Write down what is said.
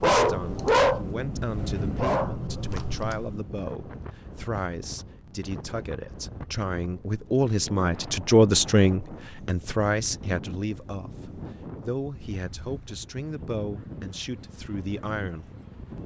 Stunned, he went onto the pavement to make trial of the bow. Thrice did he tug at it, trying with all his might to draw the string, and thrice he had to leave off, though he had hoped to string the bow and shoot through the iron.